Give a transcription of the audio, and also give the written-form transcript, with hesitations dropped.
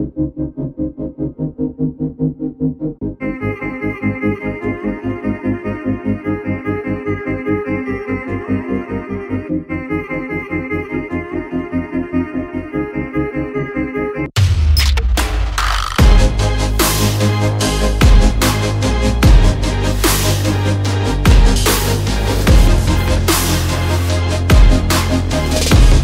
(no speech)